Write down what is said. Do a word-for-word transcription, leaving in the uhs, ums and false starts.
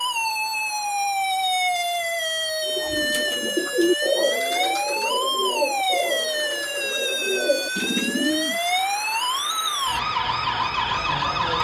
(no speech)